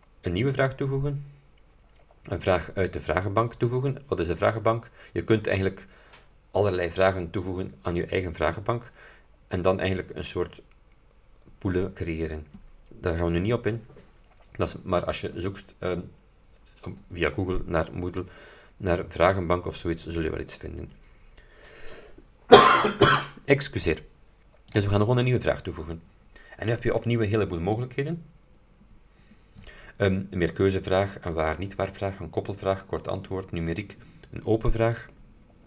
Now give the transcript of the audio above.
Een nieuwe vraag toevoegen. Een vraag uit de vragenbank toevoegen. Wat is de vragenbank? Je kunt eigenlijk allerlei vragen toevoegen aan je eigen vragenbank en dan eigenlijk een soort poelen creëren. Daar gaan we nu niet op in. Maar als je zoekt via Google naar Moodle, naar vragenbank of zoiets, zul je wel iets vinden. Excuseer. Dus we gaan gewoon een nieuwe vraag toevoegen. En nu heb je opnieuw een heleboel mogelijkheden. Een meerkeuzevraag, een waar-niet-waar vraag, een koppelvraag, kort antwoord, numeriek, een open vraag.